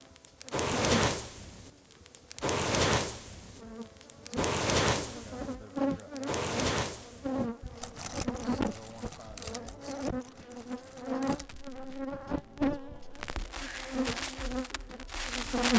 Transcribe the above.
(no speech)